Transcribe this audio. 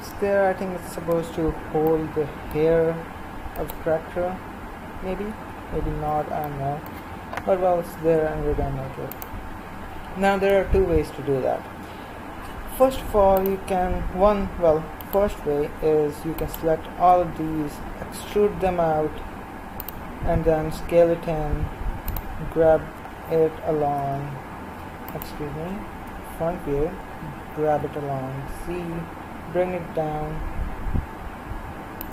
There, I think it's supposed to hold the hair of the tractor. Maybe not, I don't know. But well, it's there and we're gonna make it. Now there are two ways to do that. First of all, you can, first way is you can select all of these, extrude them out, and then scale it in, grab it along, front view, grab it along C, bring it down,